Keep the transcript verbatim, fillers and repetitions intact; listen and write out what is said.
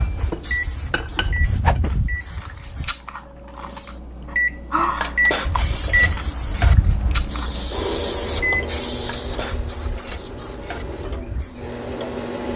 (no speech)